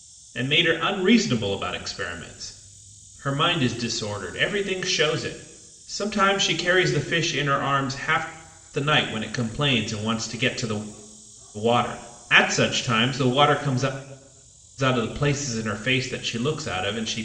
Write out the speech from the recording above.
and made her unreasonable about experiments. Her mind is disordered. Everything shows it. Sometimes she carries the fish in her arms half the night when it complains and wants to get to the water. At such times, the water comes up out of the places in her face that she looks out of, and she